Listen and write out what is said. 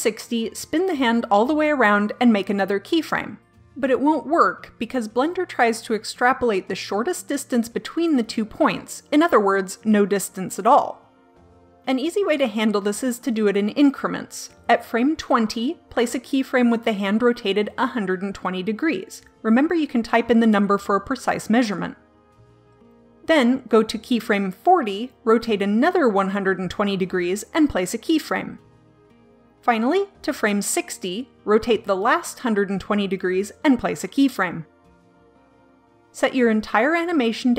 60, spin the hand all the way around and make another keyframe. But it won't work because Blender tries to extrapolate the shortest distance between the 2 points, in other words, no distance at all. An easy way to handle this is to do it in increments. At frame 20, place a keyframe with the hand rotated 120 degrees. Remember, you can type in the number for a precise measurement. Then go to keyframe 40, rotate another 120 degrees, and place a keyframe. Finally, to frame 60, rotate the last 120 degrees and place a keyframe. Set your entire animation